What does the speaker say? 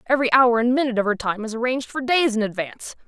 Every hour and minute of her time is arranged for days in advance.